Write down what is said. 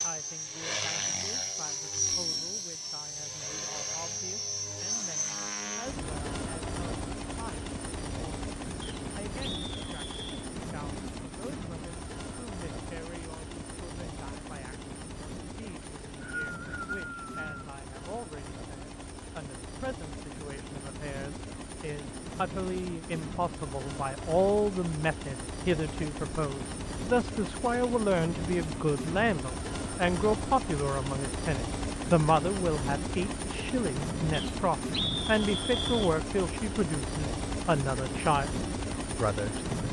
I think the advantages by the proposal which I have made are obvious and many, as well as time. I again extracted the challenge for those women who miscarry or whose children die by accident or disease within a year, which, as I have already said, under the present situation of affairs, is utterly impossible by all the methods hitherto proposed. Thus the squire will learn to be a good landlord, and grow popular among his tenants. The mother will have 8 shillings net profit, and be fit for work till she produces another child. Brother